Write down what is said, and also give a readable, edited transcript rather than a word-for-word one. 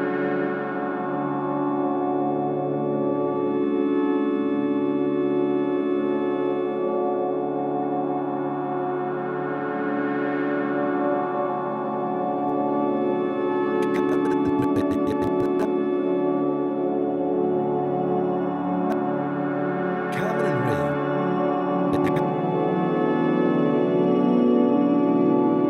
(no speech)